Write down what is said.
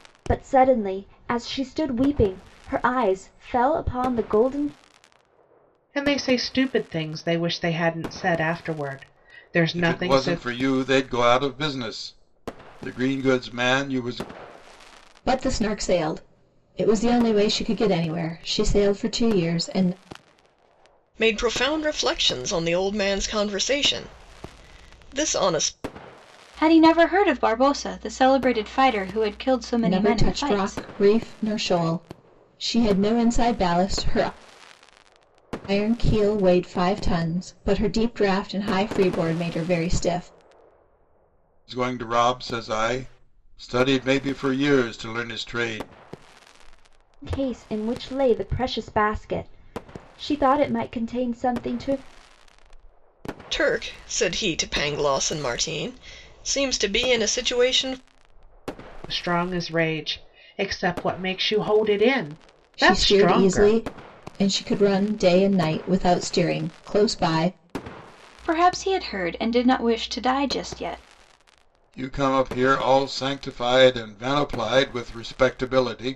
But suddenly, as she stood weeping, her eyes fell upon the golden... And they say stupid things they wish they hadn't said afterward. There's nothing... If it wasn't for you, they'd go out of business. The green goods man, you was... But the Snark sailed. It was the only way she could get anywhere. She sailed for 2 years and... made profound reflections on the old man's conversation. This honest... Had he never heard of Barbossa, the celebrated fighter who had killed so many men in fights? Never touched rock, reef, nor shoal. She had no inside ballast. Her iron keel weighed 5 tons, but her deep draft and high freeboard made her very stiff. He's going to rob, says I. Studied maybe for years to learn his trade. Case in which lay the precious basket. She thought it might contain something to... Turk, said he to Pangloss and Martine, seems to be in a situation strong as rage, except what makes you hold it in. That's she steered stronger. Easily, and she could run day and night without steering, close by. Perhaps he had heard and did not wish to die just yet. You come up here all sanctified and vanoplied with respectability.